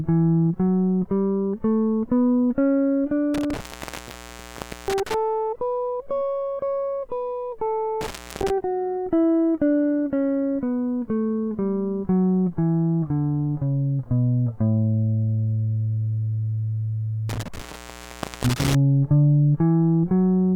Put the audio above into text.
(no speech)